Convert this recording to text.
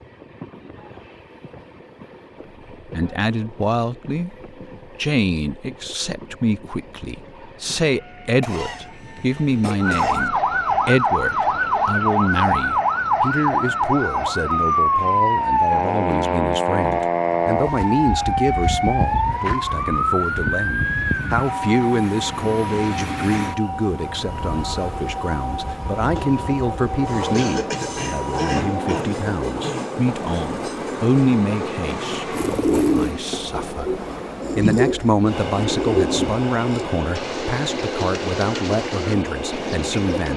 And added wildly, "Jane, accept me quickly. Say, Edward, give me my name. Edward, I will marry you." "Peter is poor," said noble Paul, "and I have always been his friend. And though my means to give are small, at least I can afford to lend. How few in this cold age of greed do good except on selfish grounds. But I can feel for Peter's need, and I will lend him £50. "Read on. Only make haste. I suffer." In the next moment, the bicycle had spun round the corner, past the cart without let or hindrance, and soon vanished.